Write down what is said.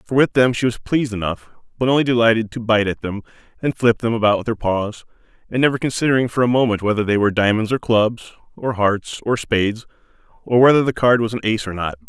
for with them she was pleased enough, but only delighted to bite at them and flip them about with her paws, and never considering for a moment whether they were diamonds or clubs, or hearts or spades, or whether the card was an ace or not.